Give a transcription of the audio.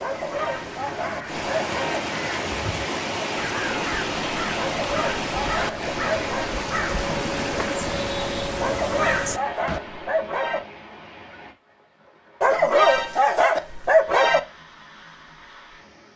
(no speech)